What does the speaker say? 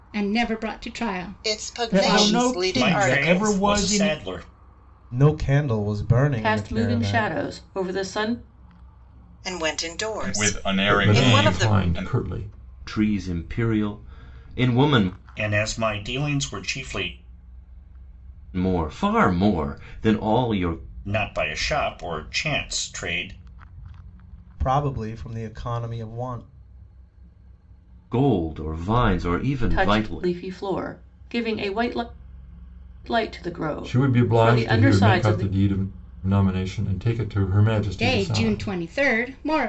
and never brought to trial. It's pugnacious leading articles. Was Sadler. No candle was burning. Cast moving shadows over the sun. And went indoors. With unerring in one of them. Curtly, trees imperial, in woman. And as my dealings were chiefly more, far more than all your, not by a shop or chance trade. Probably from the economy of want. Gold or vines or even vital leafy floor, giving a white light to the grove. She would be obliged to make out the deed of nomination and take it to Her Majesty. Day, June 23rd, more